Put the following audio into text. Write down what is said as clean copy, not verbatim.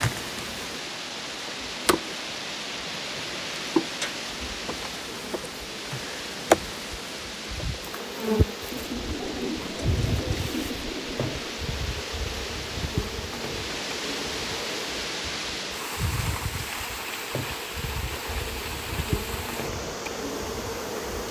(no speech)